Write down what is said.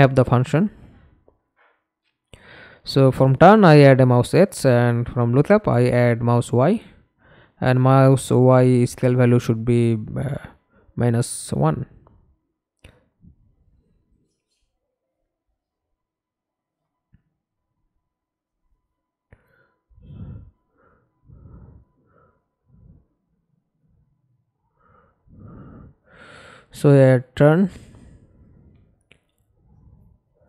have the function. So from turn I add a mouse X, and from lookup I add mouse Y, and mouse Y scale value should be -1. So at turn